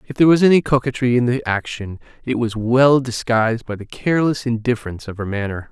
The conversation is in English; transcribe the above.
If there was any coquetry in the action, it was well disguised by the careless indifference of her manner.